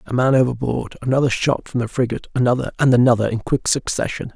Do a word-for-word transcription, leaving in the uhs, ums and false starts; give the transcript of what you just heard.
A man overboard, another shot from the frigate, another and another in quick succession.